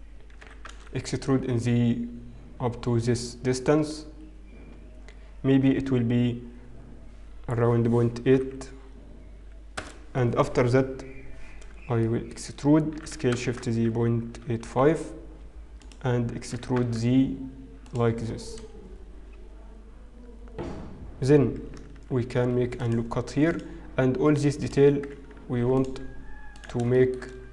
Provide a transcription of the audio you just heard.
extrude in the up to this distance. Maybe it will be around 0.8, and after that I will extrude, scale shift the 0.85 and extrude the like this. Then we can make a loop cut here, and all this detail we want to make